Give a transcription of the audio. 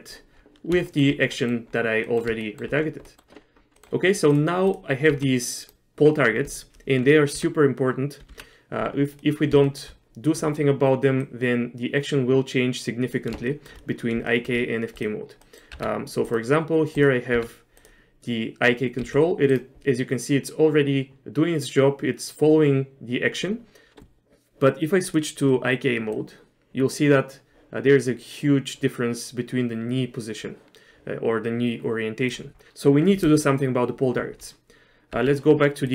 with the action that I already retargeted. Okay, so now I have these poll targets, and they are super important. If we don't do something about them, then the action will change significantly between IK and FK mode. So for example, here I have the IK control. As you can see, it's already doing its job. It's following the action. But if I switch to IK mode, you'll see that there's a huge difference between the knee position or the knee orientation. So we need to do something about the poll targets. Let's go back to the